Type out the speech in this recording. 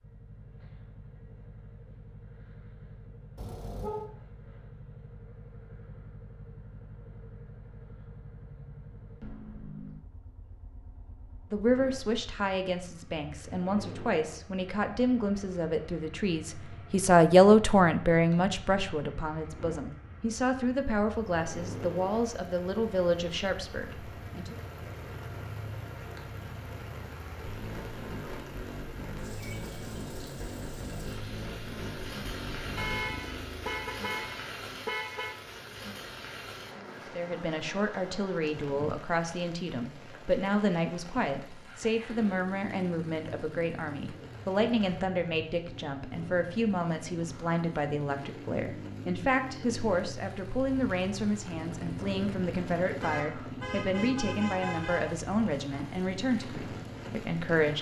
The river swished high against its banks, and once or twice, when he caught dim glimpses of it through the trees, he saw a yellow torrent bearing much brushwood upon its bosom. He saw through the powerful glasses the walls of the little village of Sharpsburg. There had been a short artillery duel across the Antietam, but now the night was quiet, save for the murmur and movement of a great army. The lightning and thunder made Dick jump, and for a few moments he was blinded by the electric glare. In fact, his horse, after pulling the reins from his hands and fleeing from the Confederate fire, had been retaken by a member of his own regiment and returned to him. And courage